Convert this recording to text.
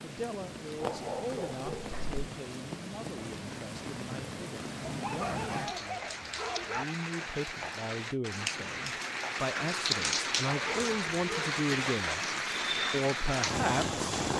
Della is old enough to take a motherly interest in my figure. Extremely picky while doing so. By accident, and I've always wanted to do it again. Or perhaps